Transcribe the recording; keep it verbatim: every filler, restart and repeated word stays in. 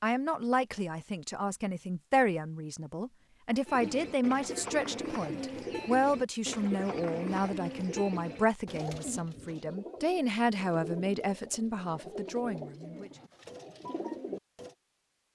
I am not likely, I think, to ask anything very unreasonable, and if I did, they might have stretched a point. Well, but you shall know all, now that I can draw my breath again with some freedom. Dane had, however, made efforts in behalf of the drawing room, in which...